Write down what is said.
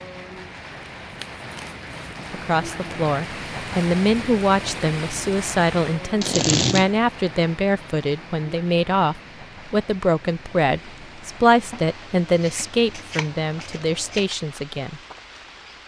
across the floor, and the men who watched them with suicidal intensity ran after them barefooted when they made off with a broken thread, spliced it, and then escaped from them to their stations again.